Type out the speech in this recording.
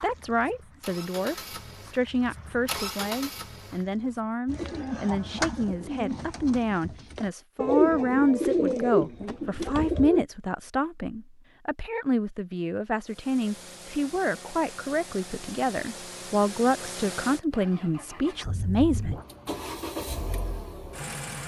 That's right, said the dwarf, stretching out first his legs, and then his arms, and then shaking his head up and down and as far round as it would go, for 5 minutes without stopping, apparently with the view of ascertaining if he were quite correctly put together, while Gluck stood contemplating him in speechless amazement.